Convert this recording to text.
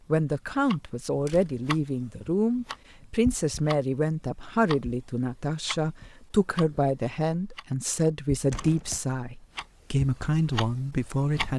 When the Count was already leaving the room, Princess Mary went up hurriedly to Natasha, took her by the hand, and said with a deep sigh, "Came a kind one before it had